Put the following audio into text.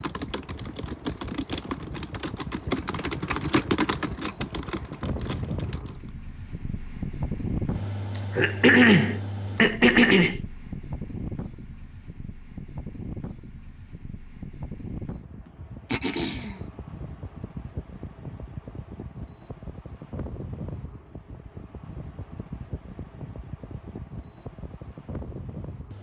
(no speech)